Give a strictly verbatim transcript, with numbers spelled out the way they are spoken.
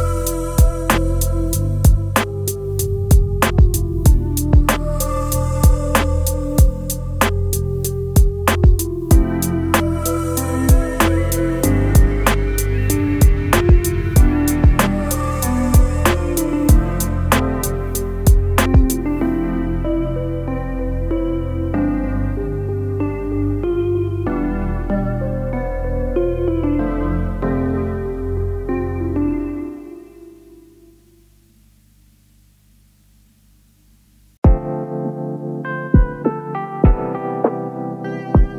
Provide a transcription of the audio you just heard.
(no speech)